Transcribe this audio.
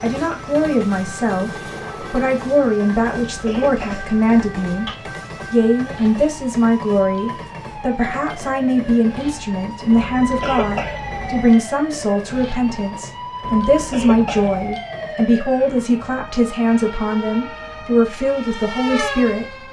I do not glory of myself, but I glory in that which the Lord hath commanded me. Yea, and this is my glory, that perhaps I may be an instrument in the hands of God, to bring some soul to repentance. And this is my joy. And behold, as he clapped his hands upon them, they were filled with the Holy Spirit,